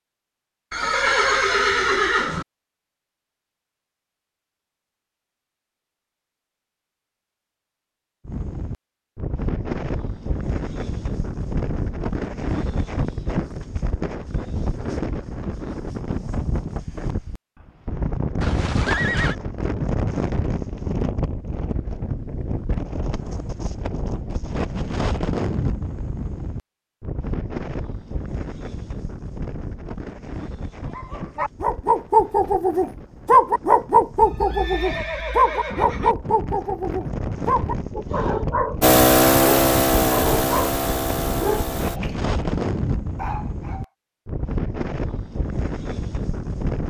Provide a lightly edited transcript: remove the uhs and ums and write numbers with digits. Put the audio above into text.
(no speech)